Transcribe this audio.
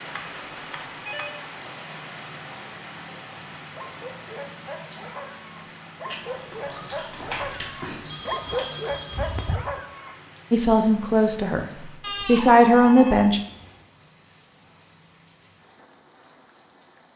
He felt him close to her, beside her on the bench.